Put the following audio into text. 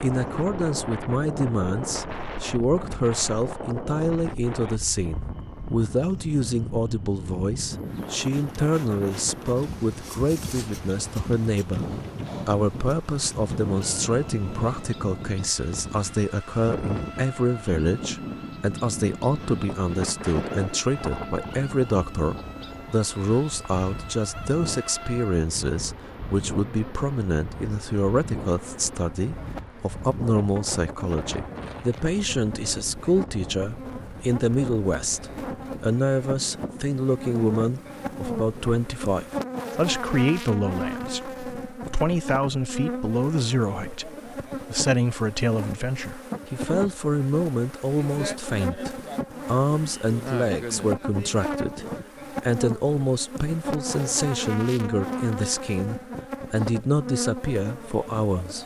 In accordance with my demands, she worked herself entirely into the scene. Without using audible voice, she internally spoke with great vividness to her neighbor. Our purpose of demonstrating practical cases as they occur in every village and as they ought to be understood and treated by every doctor thus rules out just those experiences which would be prominent in a theoretical study of abnormal psychology. The patient is a schoolteacher in the Middle West, a nervous, thin-looking woman of about 25. Let us create the lowlands, 20,000 feet below the zero height, the setting for a tale of adventure. He felt for a moment almost faint. Arms and legs were contracted, and an almost painful sensation lingered in the skin and did not disappear for hours.